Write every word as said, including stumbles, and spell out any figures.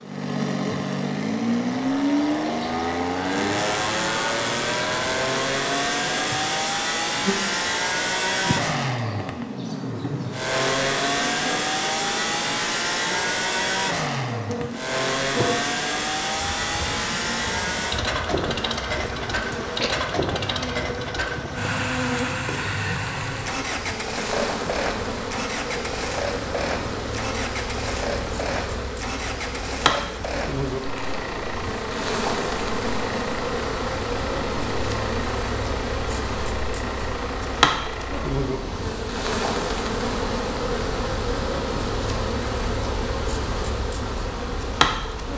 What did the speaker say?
Bonjour.